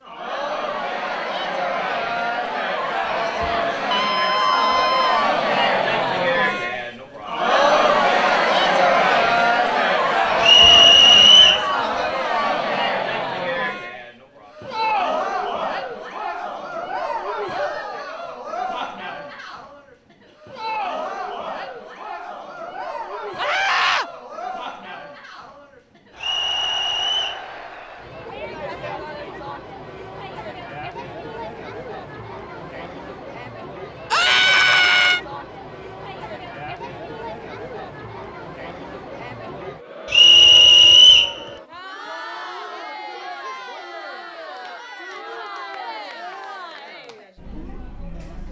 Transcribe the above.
Yeah, no problem. Yeah, no problem.